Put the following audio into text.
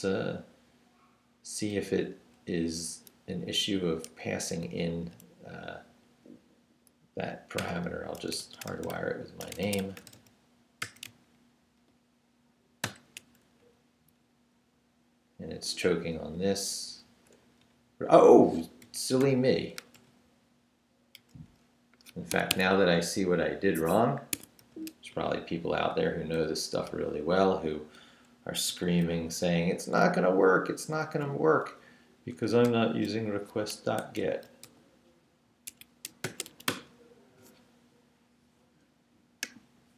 see if it is an issue of passing in that parameter. I'll just hardwire it with my name. And it's choking on this. Oh, silly me. In fact, now that I see what I did wrong, there's probably people out there who know this stuff really well who are screaming, saying, it's not going to work, it's not going to work, because I'm not using request.get.